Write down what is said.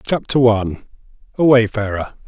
Chapter 1. A Wayfarer.